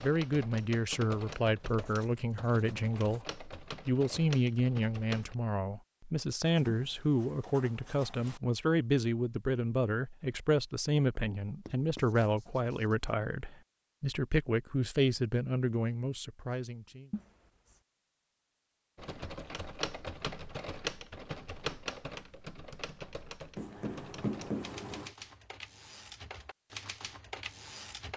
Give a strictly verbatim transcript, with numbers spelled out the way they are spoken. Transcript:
"Very good, my dear sir," replied Perker, looking hard at Jingle. "You will see me again, young man, to morrow." Missus Sanders, who, according to custom, was very busy with the bread and butter, expressed the same opinion, and Mister Rattle quietly retired. Mister Pickwick, whose face had been undergoing most surprising changes,